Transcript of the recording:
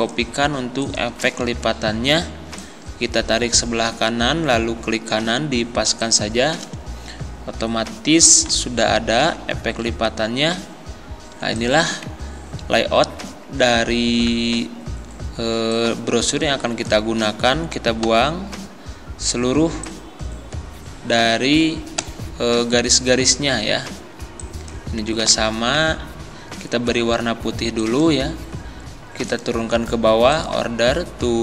kopikan untuk efek lipatannya. Kita tarik sebelah kanan lalu klik kanan, dipaskan saja. Otomatis sudah ada efek lipatannya. Nah, inilah layout dari brosur yang akan kita gunakan. Kita buang seluruh dari garis-garisnya ya. Ini juga sama, kita beri warna putih dulu ya. Kita turunkan ke bawah, order to